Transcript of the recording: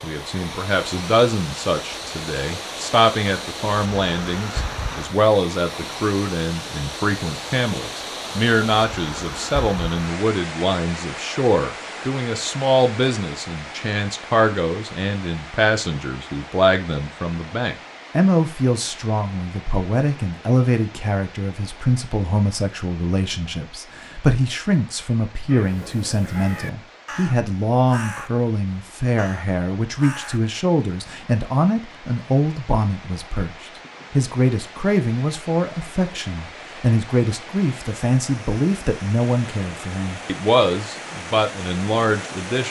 We have seen perhaps a dozen such today, stopping at the farm landings as well as at the crude and infrequent hamlets, mere notches of settlement in the wooded lines of shore, doing a small business in chance cargoes and in passengers who flagged them from the bank. M.O. feels strongly the poetic and elevated character of his principal homosexual relationships, but he shrinks from appearing too sentimental. He had long, curling, fair hair which reached to his shoulders, and on it an old bonnet was perched. His greatest craving was for affection, and his greatest grief the fancied belief that no one cared for him. It was but an enlarged edition